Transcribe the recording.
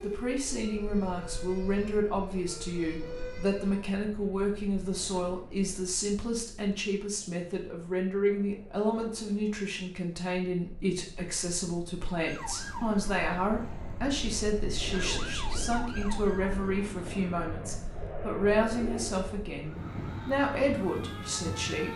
The preceding remarks will render it obvious to you that the mechanical working of the soil is the simplest and cheapest method of rendering the elements of nutrition contained in it accessible to plants. Sometimes they are. As she said this, she sunk into a reverie for a few moments, but rousing herself again. "Now, Edward," said she,